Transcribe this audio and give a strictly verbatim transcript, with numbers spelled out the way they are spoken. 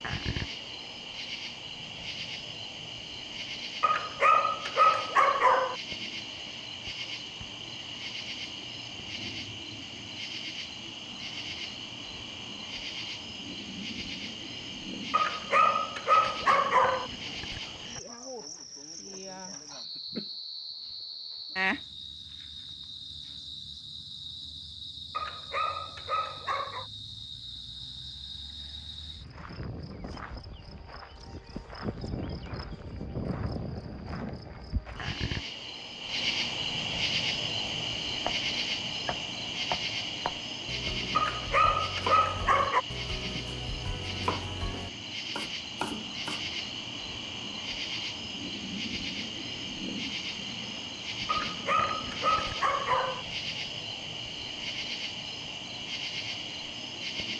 (no speech)